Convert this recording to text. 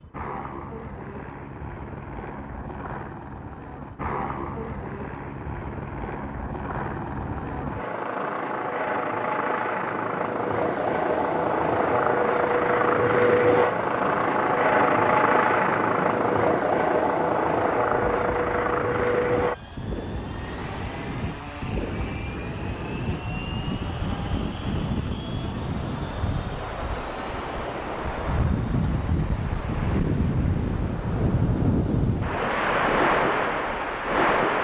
(no speech)